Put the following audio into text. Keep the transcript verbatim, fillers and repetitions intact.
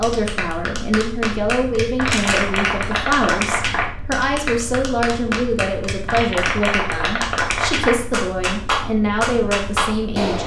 elderflower, and in her yellow waving hand a wreath of the flowers. Her eyes were so large and blue that it was a pleasure to look at them. She kissed the boy, and now they were of the same age